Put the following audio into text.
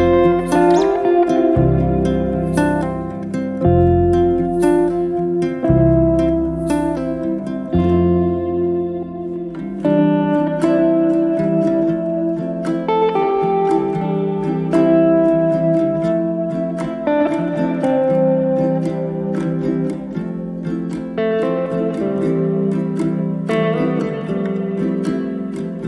(no speech)